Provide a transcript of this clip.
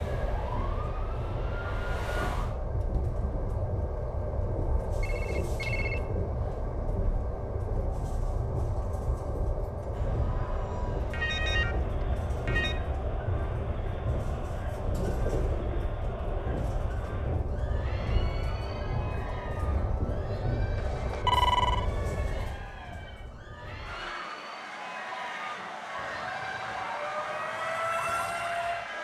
(no speech)